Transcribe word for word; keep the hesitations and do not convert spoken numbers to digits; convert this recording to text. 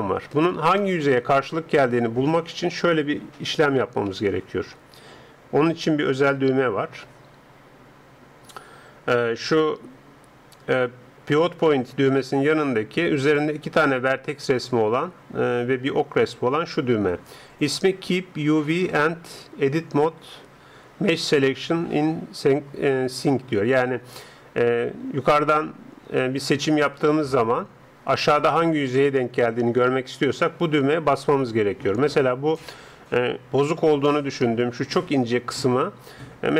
var. Bunun hangi yüzeye karşılık geldiğini bulmak için şöyle bir işlem yapmamız gerekiyor. Onun için bir özel düğme var. Ee, şu e, pivot point düğmesinin yanındaki üzerinde iki tane vertex resmi olan e, ve bir ok resmi olan şu düğme. İsmi Keep U V and Edit Mode Mesh Selection in Sync diyor. Yani e, yukarıdan e, bir seçim yaptığımız zaman aşağıda hangi yüzeye denk geldiğini görmek istiyorsak bu düğmeye basmamız gerekiyor. Mesela bu e, bozuk olduğunu düşündüğüm şu çok ince kısmı e,